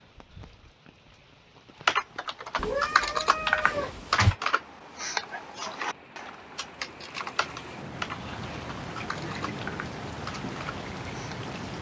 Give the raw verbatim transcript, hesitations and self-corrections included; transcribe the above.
(no speech)